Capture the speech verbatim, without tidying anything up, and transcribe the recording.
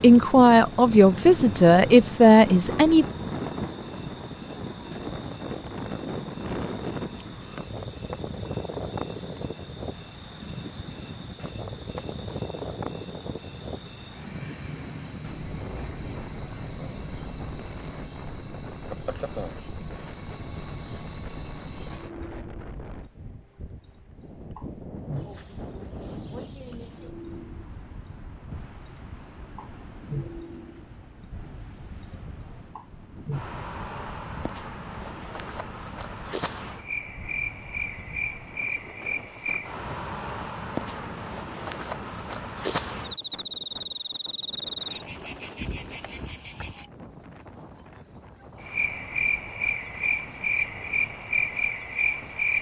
inquire of your visitor if there is any